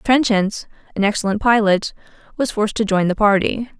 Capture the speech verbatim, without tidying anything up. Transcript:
Trenchance, an excellent pilot, was forced to join the party.